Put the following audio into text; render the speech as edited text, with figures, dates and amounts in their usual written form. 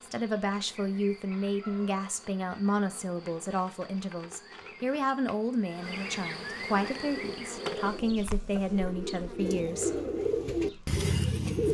Instead of a bashful youth and maiden gasping out monosyllables at awful intervals, here we have an old man and a child, quite at their ease, talking as if they had known each other for years.